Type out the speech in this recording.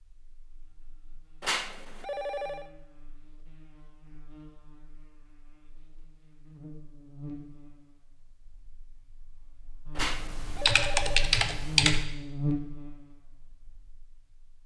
(no speech)